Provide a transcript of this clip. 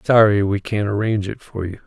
Sorry, we can't arrange it for you.